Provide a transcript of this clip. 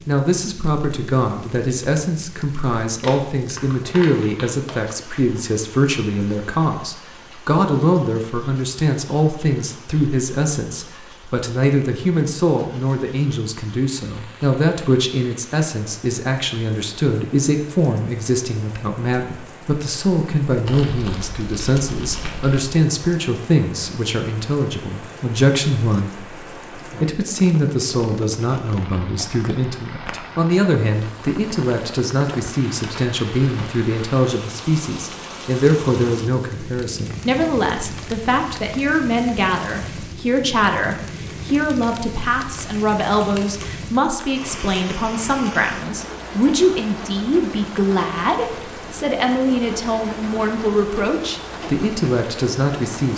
Now this is proper to God, that his essence comprise all things immaterially as effects pre-exist virtually in their cause. God alone therefore understands all things through his essence, but neither the human soul nor the angels can do so. Now that which in its essence is actually understood is a form existing without matter. But the soul can by no means, through the senses, understand spiritual things which are intelligible. Objection 1. It would seem that the soul does not know bodies through the intellect. On the other hand, the intellect does not receive substantial being through the intelligible species, and therefore there is no comparison. Nevertheless, the fact that here men gather, here chatter, here love to pass and rub elbows, must be explained upon some grounds. Would you indeed be glad? Said Emily in a tone of mournful reproach. The intellect does not receive